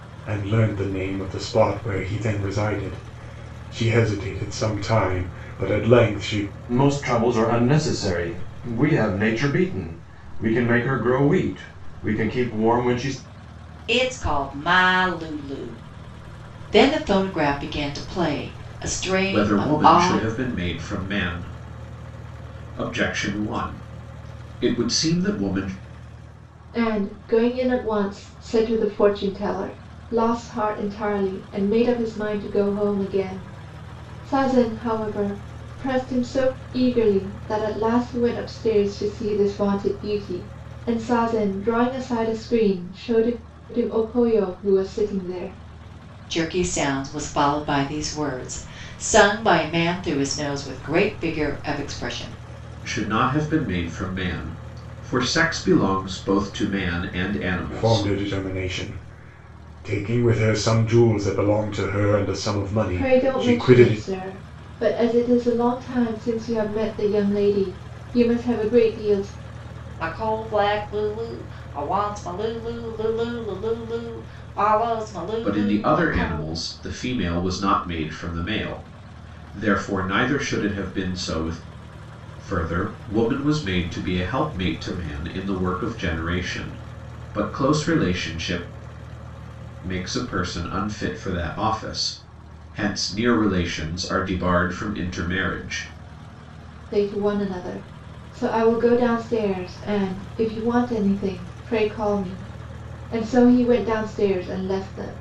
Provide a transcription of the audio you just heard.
and learned the name of the spot where he then resided. She hesitated some time, but at length she— "Most troubles are unnecessary. We have nature beaten. We can make her grow wheat. We can keep warm when she's—" "It's called My Lulu." Then the phonograph began to play, a strain of Whether woman should have been made from man. Objection 1. It would seem that woman— And, going in at once, said to the fortune-teller, lost heart entirely, and made up his mind to go home again. Sazen, however, pressed him so eagerly that at last he went upstairs to see this vaunted beauty, and Sazen, drawing aside a screen, showed him Okoyo, who was sitting there. Jerky sounds was followed by these words, sung by a man through his nose with great vigor of expression. Should not have been made from man, for sex belongs both to man and animals. Formed a determination. Taking with her some jewels that belonged to her and a sum of money, Pray don't she quitted it, sir. But as it is a long time since you have met the young lady, you must have a great deal. My coal black Lulu, I want my Lulu, Lulu, Lulu, I lost my Lulu. But in the other animals, the female was not made from the male. Therefore neither should it have been so with— Further, woman was made to be a helpmate to man in the work of generation, but close relationship makes a person unfit for that office. Hence, near relations are debarred from intermarriage. Say to one another, so I will go downstairs, and, if you want anything, pray call me. And so he went downstairs and left them.